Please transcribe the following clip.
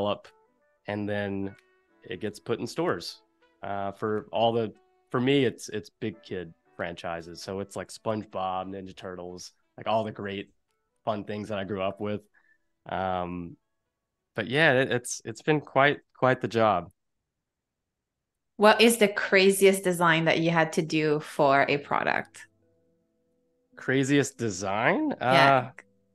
up, and then it gets put in stores. For me, it's big kid franchises. So it's like SpongeBob, Ninja Turtles, like all the great fun things that I grew up with. But yeah, it's been quite the job. What is the craziest design that you had to do for a product? Craziest design? Yeah.